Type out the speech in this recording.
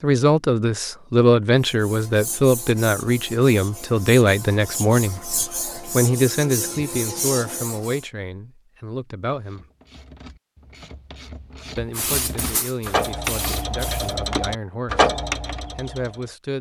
The result of this little adventure was that Philip did not reach Ilium till daylight the next morning. When he descended sleepy and sore from a way train and looked about him, been imported into Ilium before the introduction of the iron horse, and to have withstood